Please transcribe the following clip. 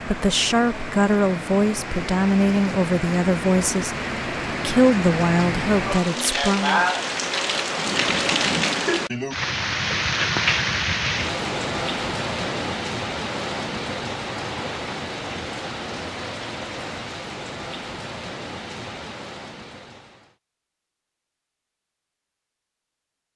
but the sharp, guttural voice predominating over the other voices killed the wild hope that had sprung up.